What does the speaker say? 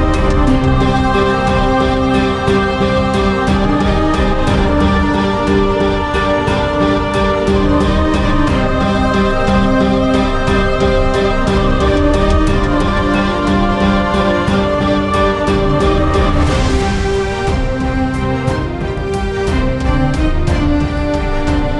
(no speech)